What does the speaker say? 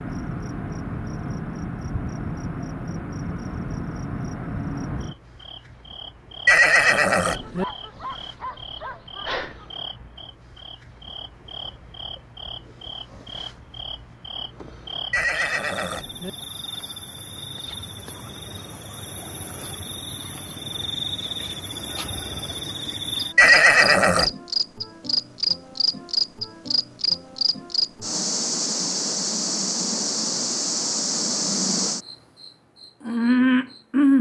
(no speech)